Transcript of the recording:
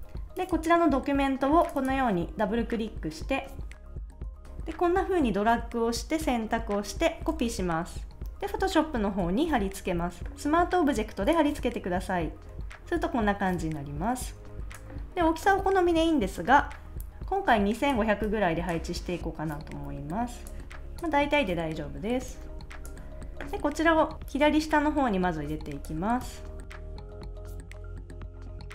でこちらのドキュメントをこのようにダブルクリックして、でこんな風にドラッグをして選択をしてコピーします。で Photoshop の方に貼り付けます。スマートオブジェクトで貼り付けてください。するとこんな感じになります。で大きさお好みでいいんですが、今回2500ぐらいで配置していこうかなと思います。大体で大丈夫です。でこちらを左下の方にまず入れていきます。